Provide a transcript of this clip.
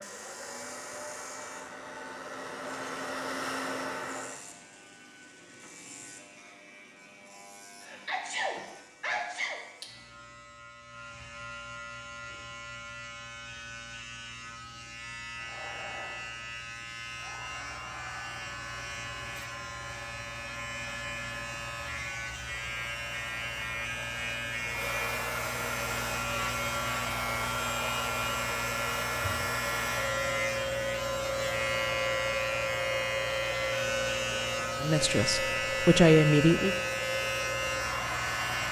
Mistress, which I immediately